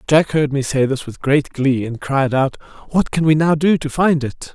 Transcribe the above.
Jack heard me say this with great glee and cried out, "What can we now do to find it?"